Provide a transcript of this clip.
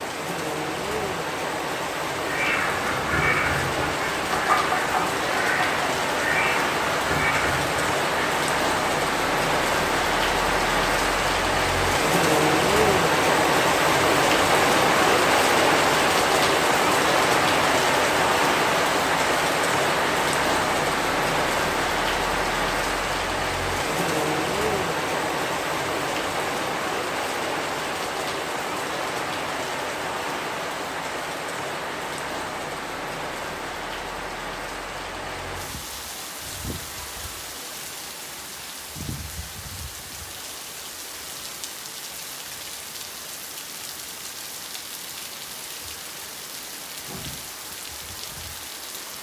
(no speech)